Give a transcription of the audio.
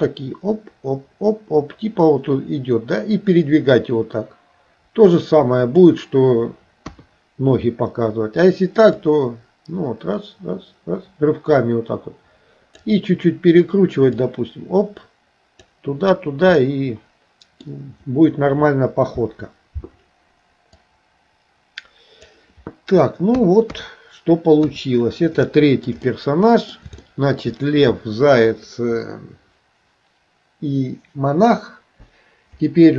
такие, оп, типа вот идет, да, и передвигать его так. То же самое будет, что ноги показывать. А если так, то ну вот раз, рывками вот так вот. И чуть-чуть перекручивать, допустим, оп, туда, и будет нормальная походка. Так, ну вот, что получилось. Это третий персонаж. Значит, лев, заяц и монах. Теперь